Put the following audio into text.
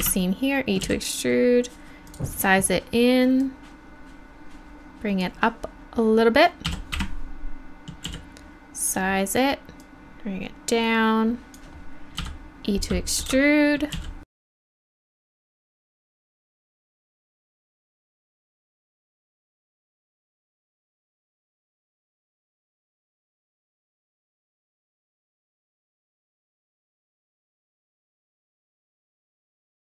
seam here, E to extrude, size it in, bring it up a little bit, size it, bring it down, E to extrude,